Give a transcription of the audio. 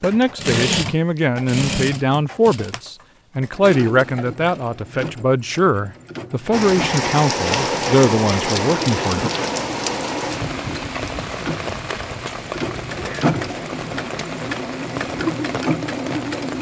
But next day she came again and paid down 4 bits, and Clytie reckoned that ought to fetch Bud sure. The Federation Council, they're the ones who are working for it,